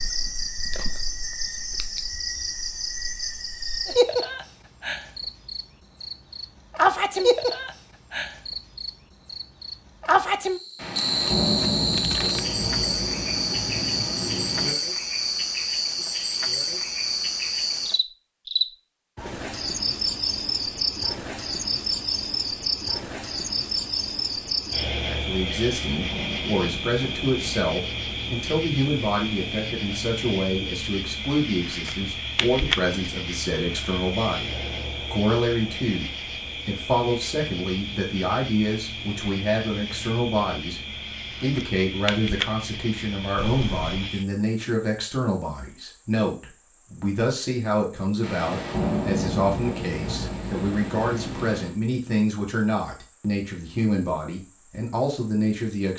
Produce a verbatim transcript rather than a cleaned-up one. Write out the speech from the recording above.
Afatim. Afatim. Existing or is present to itself until the human body be affected in such a way as to exclude the existence or the presence of the said external body. Corollary two. It follows secondly that the ideas which we have of external bodies indicate rather the constitution of our own body than the nature of external bodies. Note, we thus see how it comes about, as is often the case, that we regard as present many things which are not, the nature of the human body, and also the nature of the external